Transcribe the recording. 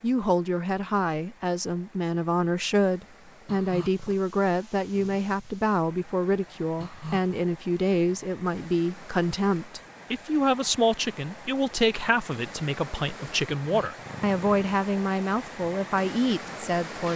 You hold your head high, as a man of honor should, and I deeply regret that you may have to bow before ridicule, and in a few days it might be contempt. If you have a small chicken, it will take half of it to make a pint of chicken water. I avoid having my mouth full if I eat, said poor